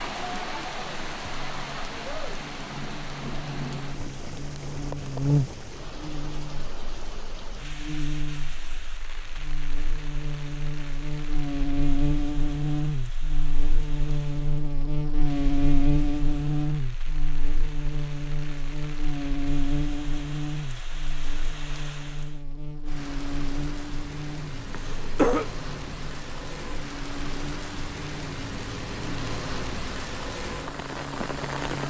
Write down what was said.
(no speech)